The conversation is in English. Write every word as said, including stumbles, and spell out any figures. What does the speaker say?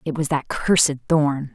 It was that cursed thorn.